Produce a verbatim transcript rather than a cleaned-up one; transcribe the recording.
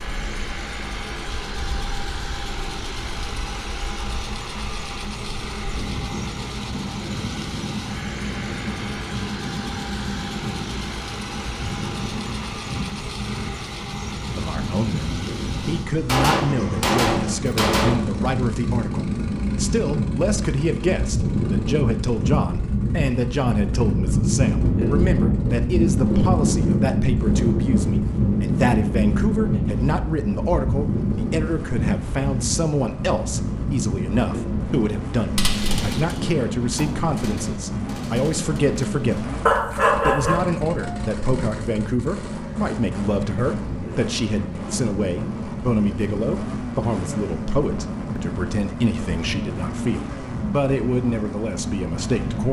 He could not know that Joe had discovered being the writer of the article. Still, less could he have guessed that Joe had told John, and that John had told Missus Sam. And remember that it is the policy of that paper to abuse me, and that if Vancouver had not written the article, the editor could have found someone else easily enough who would have done it. I do not care to receive confidences. I always forget to forget them. It was not in order that Pocock Vancouver might make love to her that she had sent away Bonamy Bigelow, the harmless little poet, to pretend anything she did not feel. But it would nevertheless be a mistake to quarrel.